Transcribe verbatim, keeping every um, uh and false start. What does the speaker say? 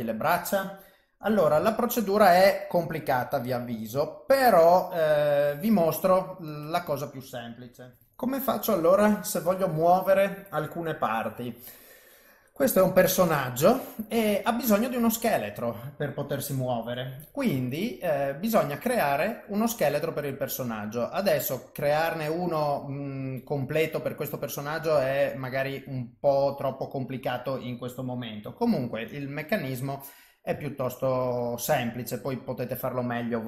le braccia. Allora, la procedura è complicata, vi avviso, però eh, vi mostro la cosa più semplice. Come faccio allora se voglio muovere alcune parti? Questo è un personaggio e ha bisogno di uno scheletro per potersi muovere, quindi eh, bisogna creare uno scheletro per il personaggio. Adesso crearne uno mh, completo per questo personaggio è magari un po' troppo complicato in questo momento. Comunque il meccanismo è piuttosto semplice, poi potete farlo meglio